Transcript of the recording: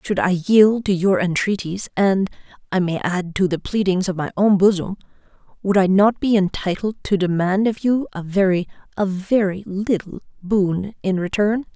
should I yield to your entreaties, and, I may add, to the pleadings of my own bosom, would I not be entitled to demand of you a very little boon in return?